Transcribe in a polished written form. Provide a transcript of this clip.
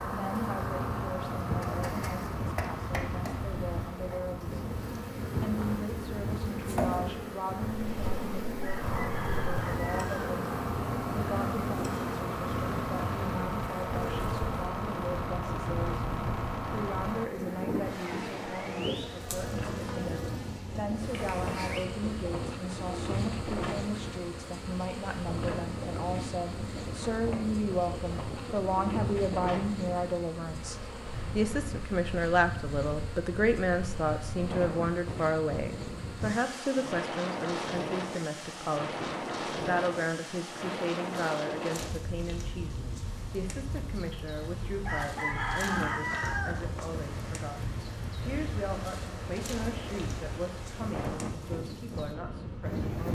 Men have great force and power organized peace council against their will under their obedience, and in great service and triage, Robin and Kathy make war upon the wall that was the godly promises which was struck back the mountain by Russians who fought in the world against the sailors. For yonder is a night that used to all use for curtains in the canoe. Then Sir Galahad opened the gates and saw so much people in the streets that he might not number them, and all said, Sir, you be welcome, for long have we abiding here our deliverance. The assistant commissioner laughed a little, but the great man's thoughts seemed to have wandered far away, perhaps to the questions of his country's domestic policy, the battleground of his crusading valor against the Paynim chiefs. The assistant commissioner withdrew quietly, unnoticed, as if already forgotten. Here's the all-out situation in our streets at what's coming, those people are not suppressed.